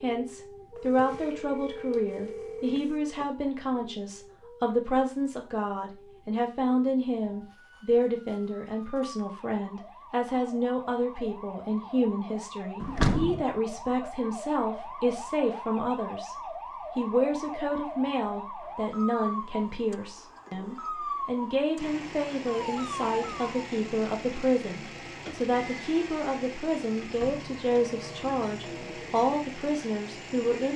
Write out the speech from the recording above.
Hence, throughout their troubled career, the Hebrews have been conscious of the presence of God and have found in Him their defender and personal friend, as has no other people in human history. He that respects himself is safe from others. He wears a coat of mail that none can pierce him, and gave him favor in sight of the keeper of the prison, so that the keeper of the prison gave to Joseph's charge all the prisoners who were in